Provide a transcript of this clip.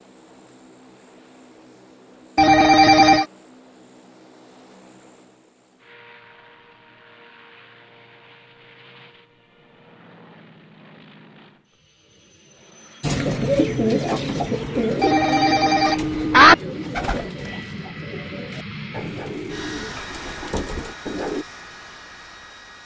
(no speech)